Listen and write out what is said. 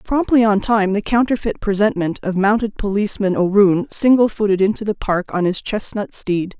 Promptly on time, the counterfeit presentment of mounted policeman O'Roon single-footed into the park on his chestnut steed.